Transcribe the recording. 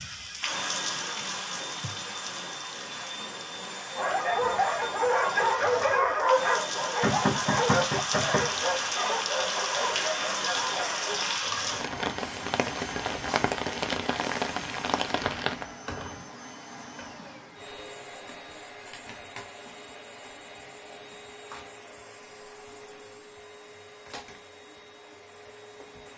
(no speech)